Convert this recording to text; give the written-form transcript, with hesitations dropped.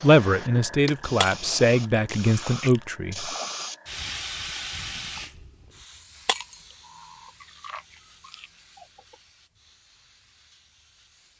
Leverett, in a state of collapse, sagged back against an oak tree.